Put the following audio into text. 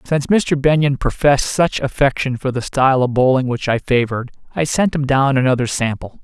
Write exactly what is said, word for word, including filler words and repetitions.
Since Mister Benyon professed such affection for the style of bowling which I favored, I sent him down another sample.